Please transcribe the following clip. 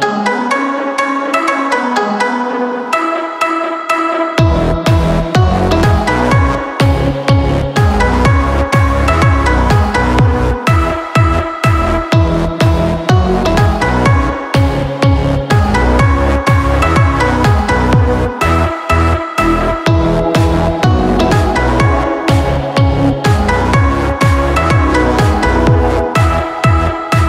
(no speech)